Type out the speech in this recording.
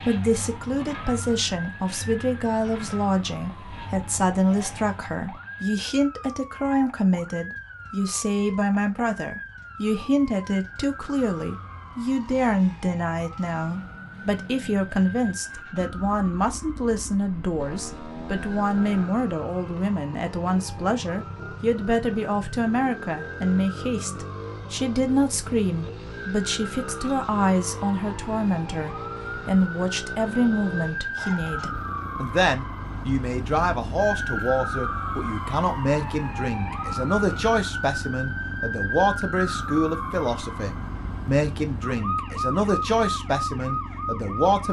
But the secluded position of Svidrigaïlov's lodging had suddenly struck her. "You hint at a crime committed, you say, by my brother. You hint at it too clearly. You daren't deny it now. But if you're convinced that one mustn't listen at doors, but one may murder old women at one's pleasure, you'd better be off to America and make haste." She did not scream, but she fixed her eyes on her tormentor and watched every movement he made. "And then you may drive a horse to water, but you cannot make him drink. It's another choice specimen of the Waterbury School of Philosophy. Make him drink. It's another choice specimen of the Waterbury